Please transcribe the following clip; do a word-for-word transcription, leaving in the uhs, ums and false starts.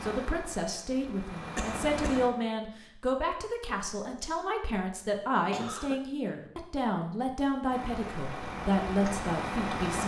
So the princess stayed with him and said to the old man, "Go back to the castle and tell my parents that I am staying here. Let down, let down thy petticoat, that lets thy feet be seen."